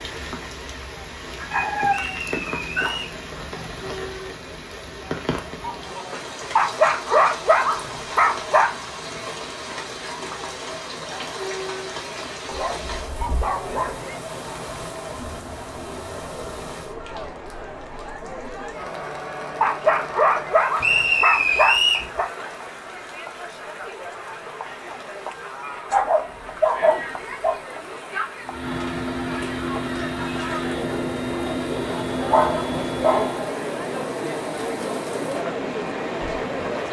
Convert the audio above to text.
(no speech)